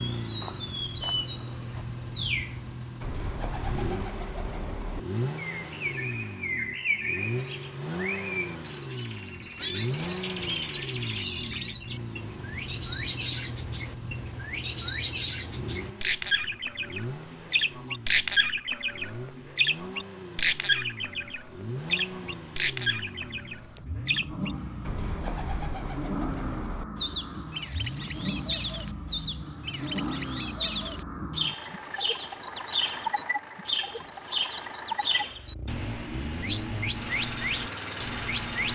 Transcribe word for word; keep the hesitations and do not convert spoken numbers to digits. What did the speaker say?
(no speech)